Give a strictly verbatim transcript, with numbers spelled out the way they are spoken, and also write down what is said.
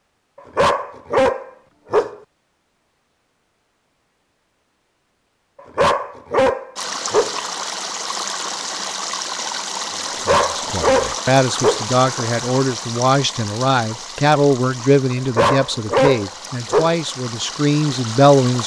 Apparatus which the doctor had ordered from Washington arrived, cattle were driven into the depths of the cave, and twice were the screams and bellowings